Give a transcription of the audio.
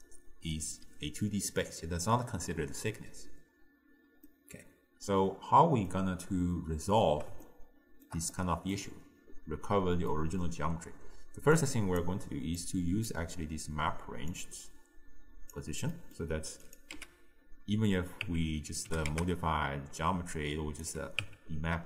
is a 2D space. It does not consider the thickness. Okay, so how are we gonna to resolve this kind of issue, recover the original geometry? The first thing we're going to do is to use actually this map range position, so that even if we just modify geometry, it will just be mapped